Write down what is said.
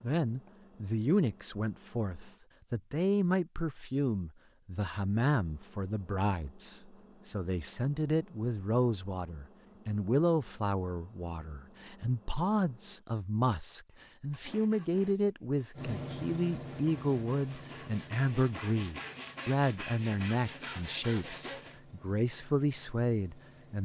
Then the eunuchs went forth, that they might perfume the hammam for the brides. So they scented it with rose water, and willow flower water, and pods of musk, and fumigated it with kakili eaglewood and ambergris, red and their necks and shapes, gracefully swayed,